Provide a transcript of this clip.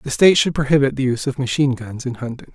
The state should prohibit the use of machine guns in hunting.